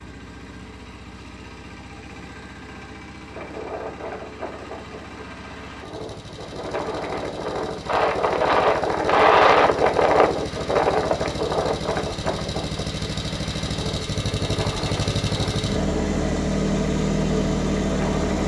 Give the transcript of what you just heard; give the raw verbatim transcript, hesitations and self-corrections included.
(no speech)